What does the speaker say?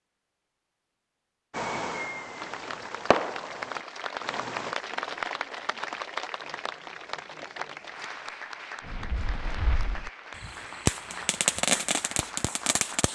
(no speech)